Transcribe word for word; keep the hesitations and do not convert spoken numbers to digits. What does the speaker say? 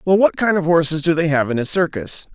Well, what kind of horses do they have in a circus?